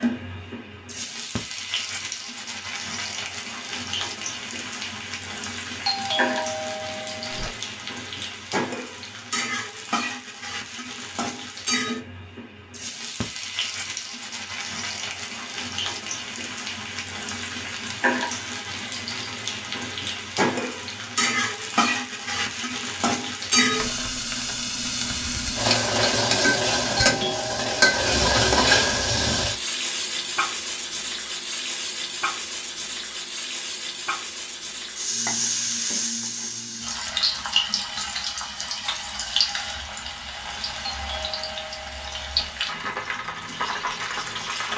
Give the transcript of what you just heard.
(no speech)